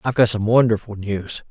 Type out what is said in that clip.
I've got some wonderful news.